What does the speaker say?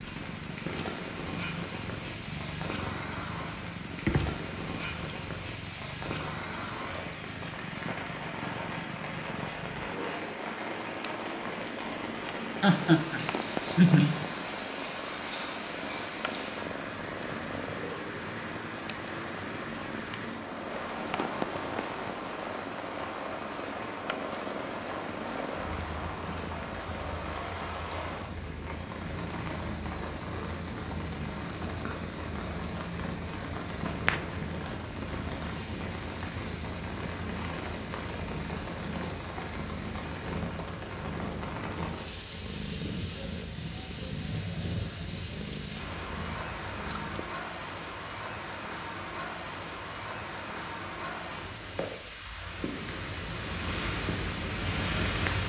(no speech)